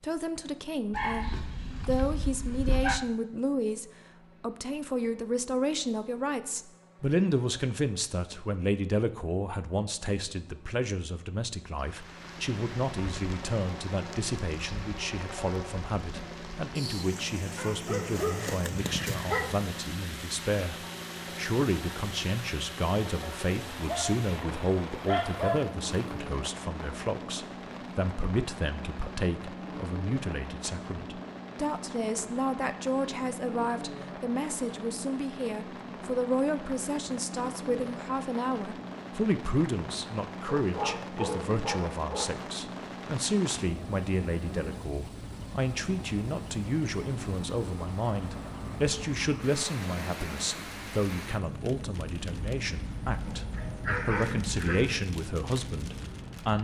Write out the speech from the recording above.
Show them to the king, and though his mediation with Louis, obtain for you the restoration of your rights. Belinda was convinced that when Lady Delacour had once tasted the pleasures of domestic life, she would not easily return to that dissipation which she had followed from habit, and into which she had first been driven by a mixture of vanity and despair. Surely the conscientious guides of the faith would sooner withhold altogether the sacred host from their flocks, than permit them to partake of a mutilated sacrament. Doubtless, now that George has arrived, the message will soon be here, for the royal procession starts within half an hour. Fully prudence, not courage, is the virtue of our sex. And seriously, my dear Lady Delacour, I entreat you not to use your influence over my mind, lest you should lessen my happiness, though you cannot alter my determination. Act. Her reconciliation with her husband